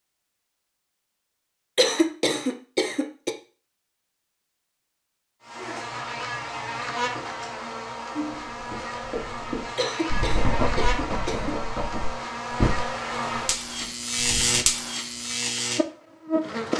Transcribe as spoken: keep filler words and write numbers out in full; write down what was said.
(no speech)